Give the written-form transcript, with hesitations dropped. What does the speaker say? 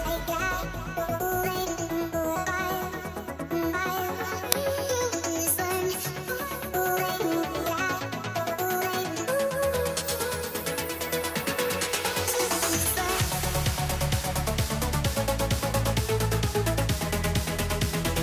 (no speech)